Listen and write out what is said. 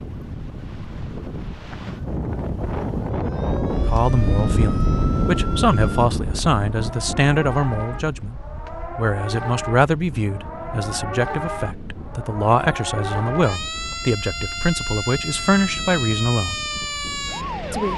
Call the moral feeling, which some have falsely assigned as the standard of our moral judgment, whereas it must rather be viewed as the subjective effect that the law exercises on the will, the objective principle of which is furnished by reason alone.